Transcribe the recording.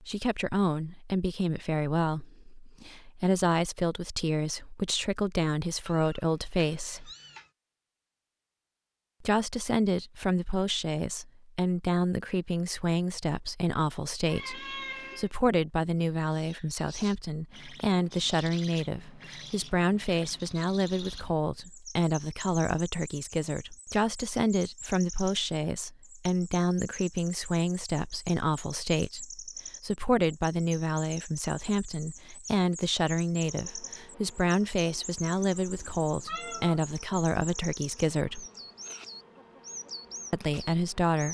She kept her own, and became it very well. And his eyes filled with tears, which trickled down his furrowed old face. Joss descended from the post-chaise and down the creeping, swaying steps in awful state, supported by the new valet from Southampton and the shuddering native, whose brown face was now livid with cold and of the color of a turkey's gizzard. Joss descended from the post-chaise and down the creeping, swaying steps in awful state, supported by the new valet from Southampton and the shuddering native, whose brown face was now livid with cold and of the color of a turkey's gizzard. Dudley and his daughter